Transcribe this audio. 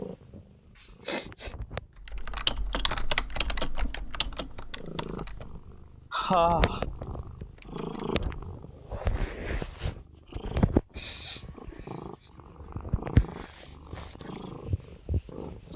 (no speech)